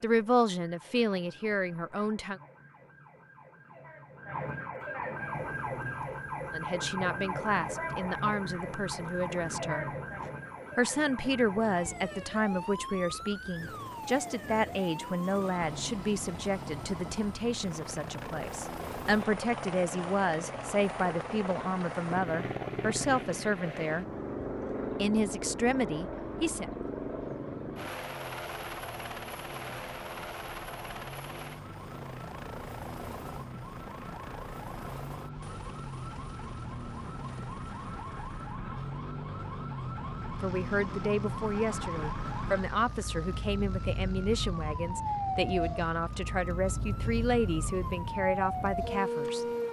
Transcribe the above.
The revulsion of feeling at hearing her own tongue. And had she not been clasped in the arms of the person who addressed her. Her son Peter was, at the time of which we are speaking, just at that age when no lad should be subjected to the temptations of such a place. Unprotected as he was, save by the feeble arm of a mother, herself a servant there, in his extremity, he said, for we heard the day before yesterday from the officer who came in with the ammunition wagons that you had gone off to try to rescue 3 ladies who had been carried off by the Kaffirs.